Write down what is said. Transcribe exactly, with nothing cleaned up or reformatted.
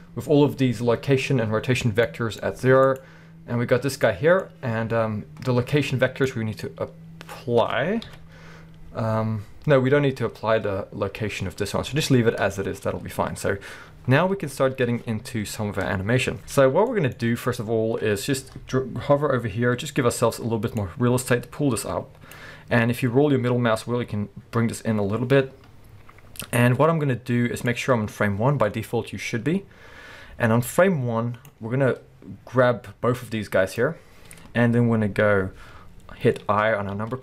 with all of these location and rotation vectors at zero. And we got this guy here, and um, the location vectors we need to apply. Um, no, we don't need to apply the location of this one, so just leave it as it is, that'll be fine. So now we can start getting into some of our animation. So what we're gonna do first of all is just hover over here, just give ourselves a little bit more real estate to pull this up. And if you roll your middle mouse wheel, you can bring this in a little bit. And what I'm gonna do is make sure I'm in frame one. By default, you should be. And on frame one, we're gonna grab both of these guys here. And then we're gonna go hit I on our number